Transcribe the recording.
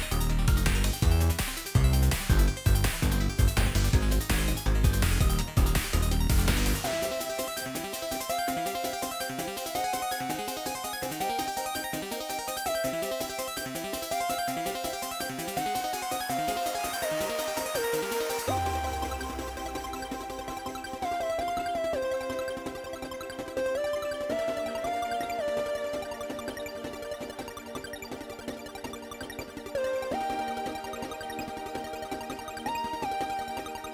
(no speech)